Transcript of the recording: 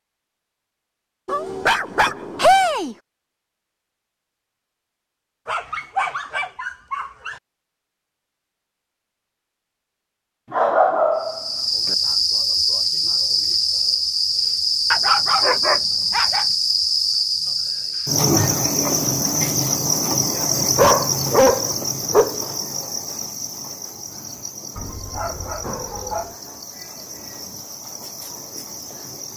Hey!